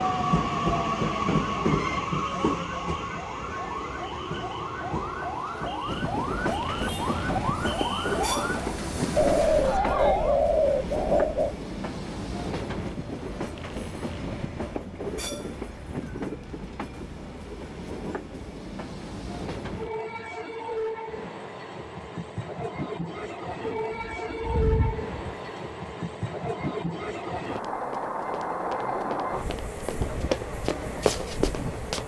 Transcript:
(no speech)